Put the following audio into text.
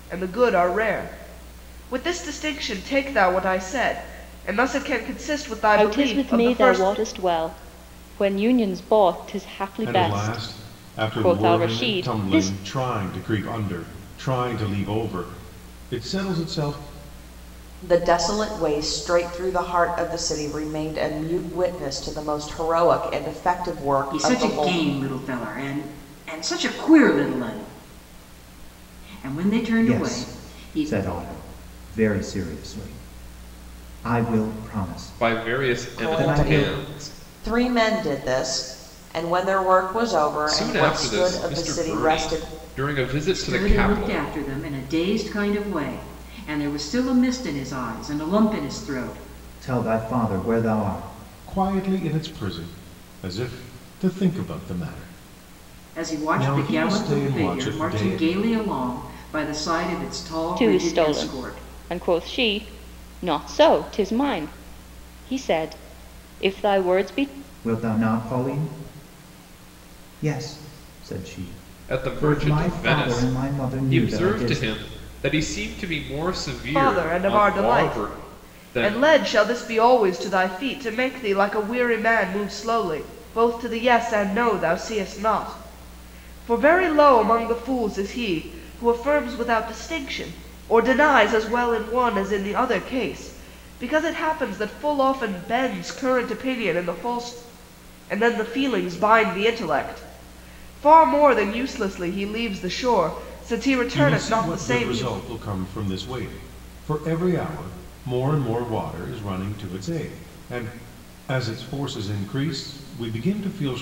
and the good are rare. With this distinction take thou what I said, and thus it can consist with thy belief. 'Tis with me thou wottest well, when union's bought 'tis haply best. And at last, after moving, tumbling, trying to creep under, trying to leap over, it settles itself. The desolate way straight through the heart of the city remained a mute witness to the most heroic and effective work of the whole. He's such a game little feller, and such a queer little un. And when they turned away, he said Otto, very seriously, I will promise. By various evident hands. 3 men did this, and when their work was over, soon and what stood of the city rested. During a visit to the capital, looked after them in a dazed kind of way, and there was still a mist in his eyes and a lump in his throat. Tell thy father where thou art. Quietly in its prison, as if to think about the matter. As he watched the gallant little figure marching gaily along by the side of its tall, rigid escort. And quoth she, Not so, 'tis mine. He said, If thy words be... Wilt thou not, Pauline? Yes, said she. At the Merchant of Venice, he observed to him that he seemed to be more severe Father, and of our delight. And led shall this be always to thy feet, to make thee like a weary man move slowly, both to the yes and no thou seest not. For very low among the fools is he, who affirms without distinction, or denies as well in one as in the other case, because it happens that full often bends current opinion in the false, and then the feelings bind the intellect. Far more than uselessly he leaves the shore, since he returneth not the same. The result will come from this waiting. For every hour, more and more water is running to its aid, and as its forces increase, we begin to feel